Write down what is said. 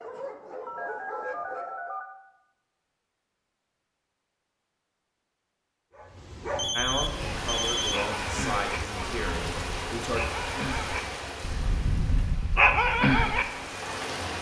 Allen covered alongside here, which are